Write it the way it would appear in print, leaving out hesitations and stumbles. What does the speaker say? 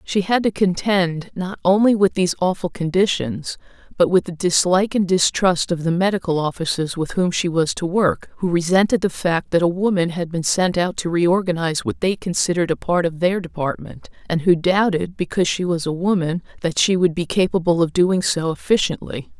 She had to contend not only with these awful conditions, but with the dislike and distrust of the medical officers with whom she was to work, who resented the fact that a woman had been sent out to reorganize what they considered a part of their department, and who doubted, because she was a woman, that she would be capable of doing so efficiently.